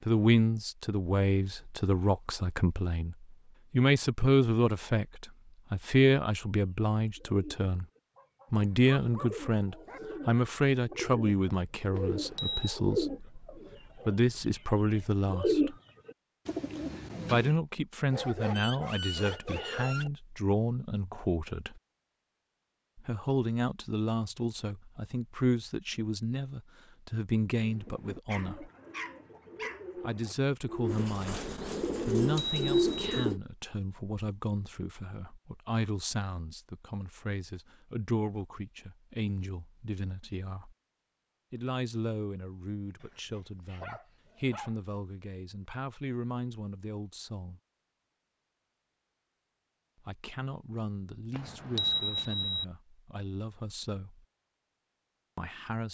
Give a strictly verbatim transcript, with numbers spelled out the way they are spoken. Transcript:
To the winds, to the waves, to the rocks I complain. You may suppose with what effect. I fear I shall be obliged to return. My dear and good friend, I am afraid I trouble you with my querulous epistles, but this is probably the last. If I do not keep friends with her now, I deserve to be hanged, drawn, and quartered. Her holding out to the last also, I think, proves that she was never to have been gained but with honour. I deserve to call her mine, but nothing else can atone for what I've gone through for her. What idle sounds the common phrases, adorable creature, angel, divinity are. It lies low in a rude but sheltered valley, hid from the vulgar gaze, and powerfully reminds one of the old song. I cannot run the least risk of offending her. I love her so. My harassed